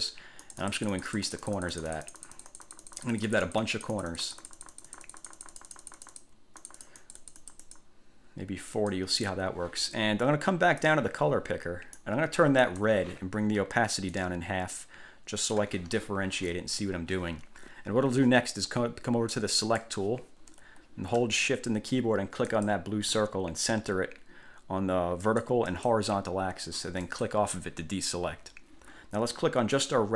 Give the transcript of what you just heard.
And I'm just going to increase the corners of that. I'm going to give that a bunch of corners. Maybe 40, you'll see how that works. And I'm going to come back down to the color picker, and I'm going to turn that red and bring the opacity down in half, just so I could differentiate it and see what I'm doing. And what I'll do next is come over to the select tool and hold shift in the keyboard and click on that blue circle and center it on the vertical and horizontal axis, and then click off of it to deselect. Now let's click on just our